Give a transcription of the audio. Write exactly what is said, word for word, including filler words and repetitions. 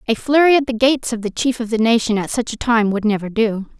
A flurry at the gates of the chief of the nation at such a time would never do.